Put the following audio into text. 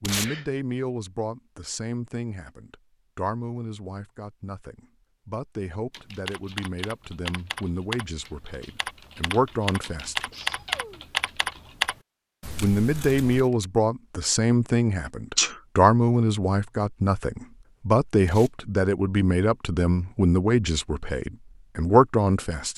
When the midday meal was brought, the same thing happened. Dharmu and his wife got nothing, but they hoped that it would be made up to them when the wages were paid, and worked on fasting. When the midday meal was brought, the same thing happened. Dharmu and his wife got nothing, but they hoped that it would be made up to them when the wages were paid, and worked on fasting.